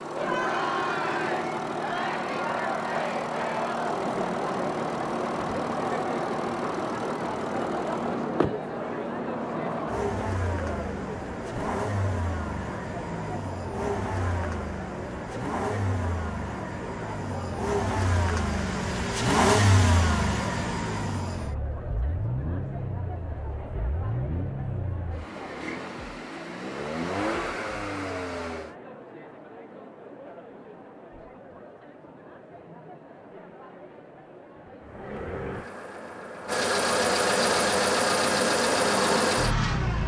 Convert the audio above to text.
(no speech)